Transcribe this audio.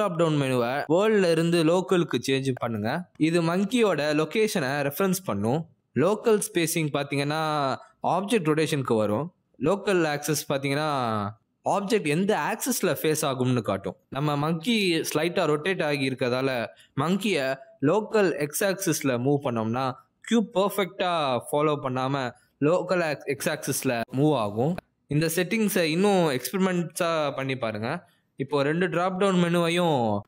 Drop down மெனுவை வேர்ல்ட்ல இருந்து லோக்கலுக்கு change பண்ணுங்க. இது மங்கியோட லொகேஷனை ரெஃபரன்ஸ் பண்ணும். லோக்கல் ஸ்பேசிங் பார்த்தீங்கன்னா ஆப்ஜெக்ட் ரொட்டேஷனுக்கு வரும். லோக்கல் ஆக்சஸ் பார்த்தீங்கன்னா ஆப்ஜெக்ட் எந்த ஆக்சஸில் ஃபேஸ் ஆகும்னு காட்டும். நம்ம மங்கி ஸ்லைட்டாக ரொட்டேட் ஆகி இருக்கிறதால மங்கியை லோக்கல் எக்ஸ் ஆக்சிஸில் மூவ் பண்ணோம்னா கியூப் பர்ஃபெக்டாக ஃபாலோ பண்ணாமல் லோக்கல் எக்ஸ் ஆக்சிஸில் மூவ் ஆகும். இந்த செட்டிங்ஸை இன்னும் எக்ஸ்பெரிமெண்ட்ஸாக பண்ணி பாருங்கள். இப்போ 2 ட்ராப் டவுன் மெனுவையும்